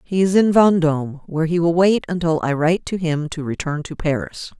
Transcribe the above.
He is in Vendôme, where he will wait until I write to him to return to Paris.